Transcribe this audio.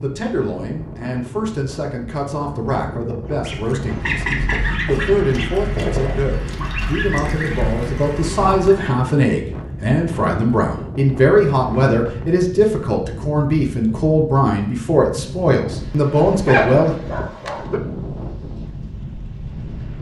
The tenderloin and first and second cuts off the rack are the best roasting pieces. The third and fourth cuts are good. Heat them up in balls about the size of half an egg and fry them brown. In very hot weather, it is difficult to corn beef in cold brine before it spoils. The bones get well